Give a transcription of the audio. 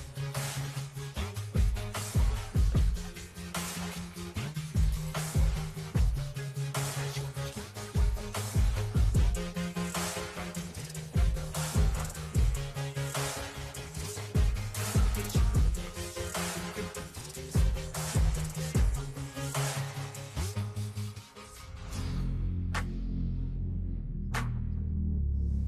(no speech)